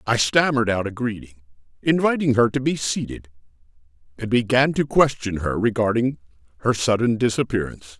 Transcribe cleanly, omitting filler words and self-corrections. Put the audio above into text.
I stammered out a greeting, inviting her to be seated, and began to question her regarding her sudden disappearance.